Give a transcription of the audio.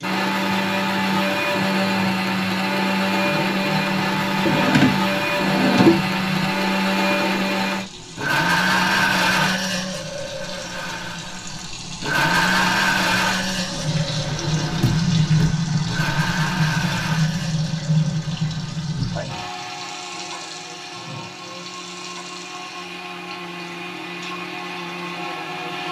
(no speech)